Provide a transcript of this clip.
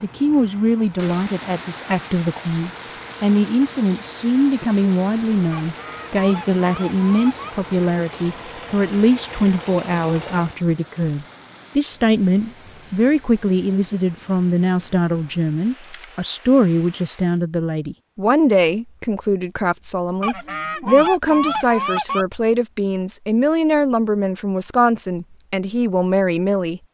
The king was really delighted at this act of the queen's, and the incident soon becoming widely known, gave the latter immense popularity for at least 24 hours after it occurred. This statement very quickly elicited from the now startled German a story which astounded the lady. "One day," concluded Kraft solemnly, "there will come to Cypher's for a plate of beans a millionaire lumberman from Wisconsin, and he will marry Millie."